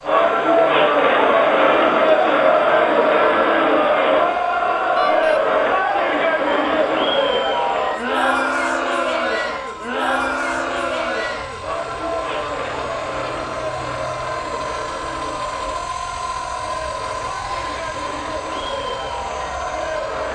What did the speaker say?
(no speech)